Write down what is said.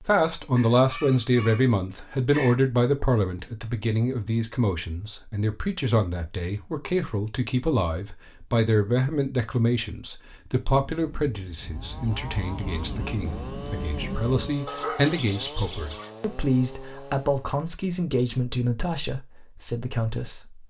Fast on the last Wednesday of every month had been ordered by the Parliament at the beginning of these commotions, and their preachers on that day were careful to keep alive, by their vehement declamations, the popular prejudices entertained against the king, against prelacy, and against popery. "Pleased at Bolkonsky's engagement to Natasha," said the countess.